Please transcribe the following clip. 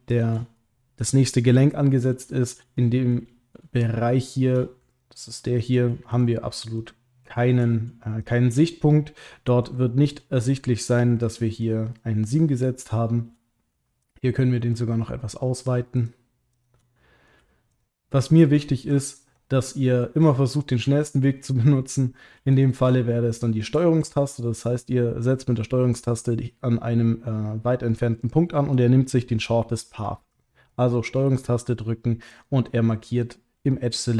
das nächste Gelenk angesetzt ist. In dem Bereich hier, das ist der hier, haben wir absolut keinen Sichtpunkt. Dort wird nicht ersichtlich sein, dass wir hier einen Seam gesetzt haben. Hier können wir den sogar noch etwas ausweiten. Was mir wichtig ist, dass ihr immer versucht, den schnellsten Weg zu benutzen. In dem Falle wäre es dann die Steuerungstaste. Das heißt, ihr setzt mit der Steuerungstaste an einem weit entfernten Punkt an und er nimmt sich den Shortest Path. Also Steuerungstaste drücken und er markiert im Edge Select